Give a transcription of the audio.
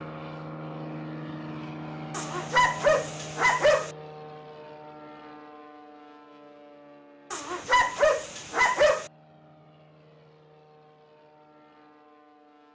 (no speech)